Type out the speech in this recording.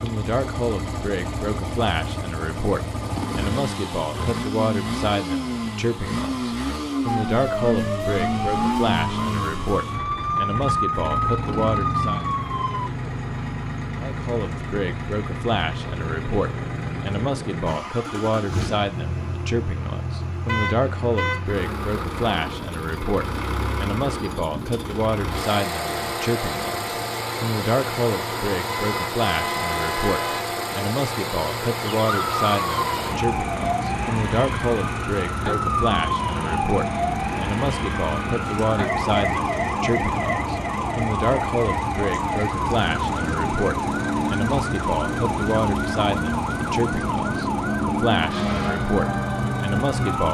From the dark hull of the brig broke a flash and a report, and a musket ball cut the water beside them, chirping noise. From the dark hull of the brig broke a flash and a report, and a musket ball cut the water beside them. The dark hull of the brig broke a flash and a report, and a musket ball cut the water beside them, a chirping noise. From the dark hull of the brig broke a flash and a report, and a musket ball cut the water beside them, a chirping noise. From the dark hull of the brig broke a flash and a report, and a musket ball cut the water beside them, a chirping noise. From the dark hull of the brig broke a flash and a report, and a musket ball cut the water beside them, a chirping noise. From the dark hull of the brig broke a flash and a report, and a musket ball cut the water beside them, a chirping noise. A flash and a report, and a musket ball